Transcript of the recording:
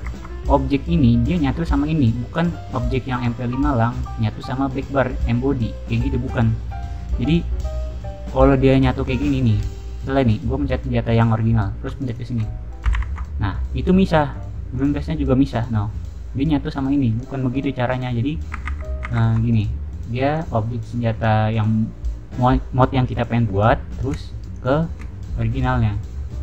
objek ini dia nyatu sama ini, bukan objek yang MP5 lang nyatu sama backbar embody kayak gitu, bukan. Jadi kalau dia nyatu kayak gini nih, setelah ini gue mencet data yang original terus mencet ke sini, nah itu misah, Dreamcast-nya juga misah. No, dia nyatu sama ini, bukan begitu caranya. Jadi gini, dia objek senjata yang mod yang kita pengen buat terus ke originalnya.